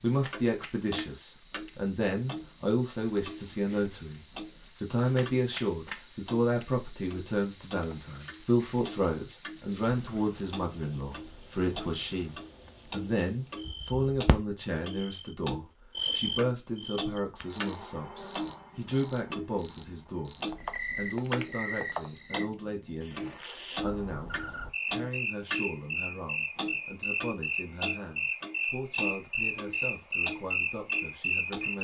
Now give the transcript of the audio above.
We must be expeditious, and then I also wish to see a notary, that I may be assured that all our property returns to Valentine. Villefort rose, and ran towards his mother-in-law, for it was she. And then, falling upon the chair nearest the door, she burst into a paroxysm of sobs. He drew back the bolt of his door, and almost directly an old lady entered, unannounced, carrying her shawl on her arm, and her bonnet in her hand. The poor child appeared herself to require the doctor she had recommended.